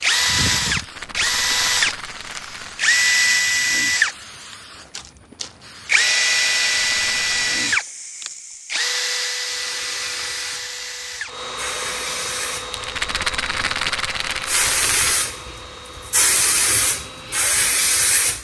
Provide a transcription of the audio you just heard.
(no speech)